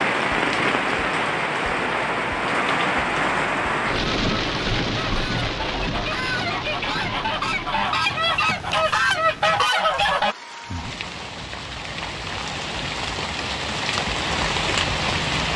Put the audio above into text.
(no speech)